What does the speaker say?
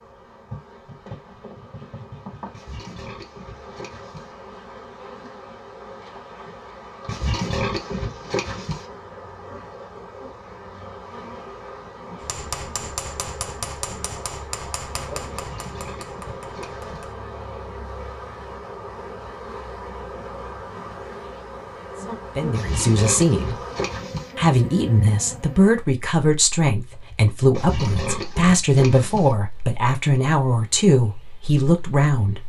Then there ensues a scene. Having eaten this, the bird recovered strength and flew upwards faster than before, but after an hour or two, he looked round